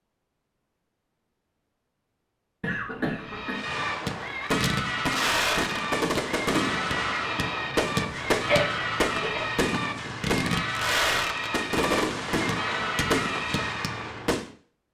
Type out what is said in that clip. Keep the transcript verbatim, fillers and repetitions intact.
(no speech)